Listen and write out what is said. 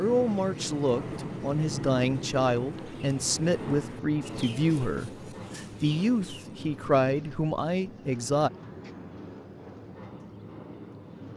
Earl March looked on his dying child, and smit with grief to view her. "The youth," he cried, "whom I exile."